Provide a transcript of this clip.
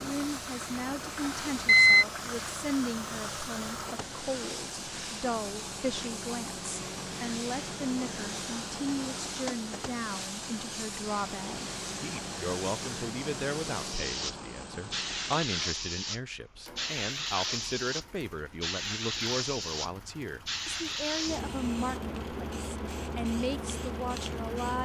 Lynn has now to content herself with sending her opponent a cold, dull, fishy glance, and let the nipper continue its journey down into her drawbag. You're welcome to leave it there without pay, was the answer. I'm interested in airships, and I'll consider it a favor if you'll let me look yours over while it's here. It's the area of a marketplace, and makes the watcher alive.